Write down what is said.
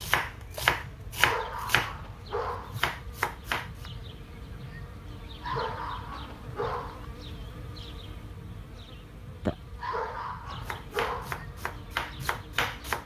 (no speech)